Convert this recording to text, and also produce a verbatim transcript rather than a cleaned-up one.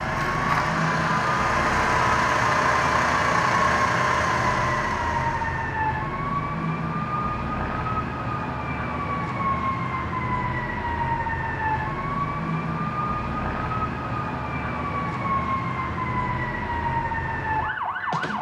(no speech)